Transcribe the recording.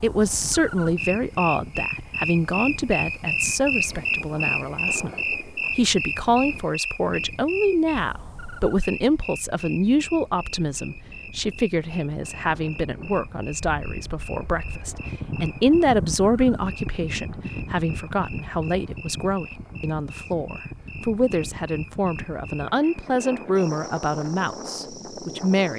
It was certainly very odd that, having gone to bed at so respectable an hour last night, he should be calling for his porridge only now. But with an impulse of unusual optimism, she figured him as having been at work on his diaries before breakfast, and in that absorbing occupation, having forgotten how late it was growing on the floor, for Withers had informed her of an unpleasant rumor about a mouse, which Mary